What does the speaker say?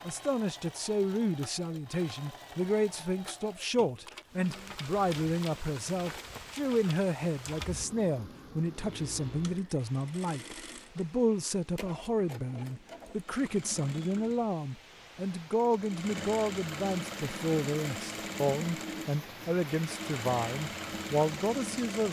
Astonished at so rude a salutation, the great Sphinx stopped short, and, bridling up herself, drew in her head like a snail when it touches something that it does not like. The bull set up a horrid bellowing, the cricket sounded an alarm, and Gog and Magog advanced before the rest, form and elegance divine, while goddesses of